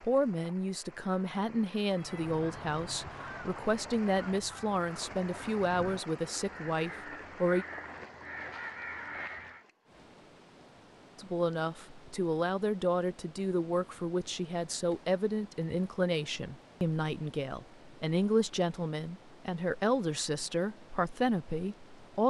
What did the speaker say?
Poor men used to come hat in hand to the old house, requesting that Miss Florence spend a few hours with a sick wife or a enough to allow their daughter to do the work for which she had so evident an inclination. Nightingale, an English gentleman, and her elder sister, Parthenope,